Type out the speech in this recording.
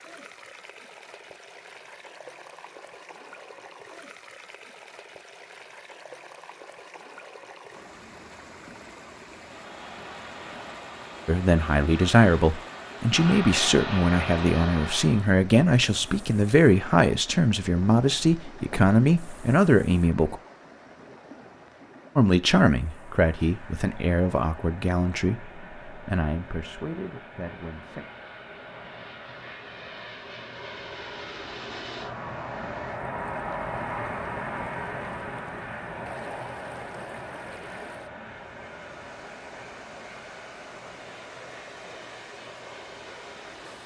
Than highly desirable, and you may be certain when I have the honor of seeing her again I shall speak in the very highest terms of your modesty, economy, and other amiable Warmly charming, cried he, with an air of awkward gallantry, and I am persuaded that when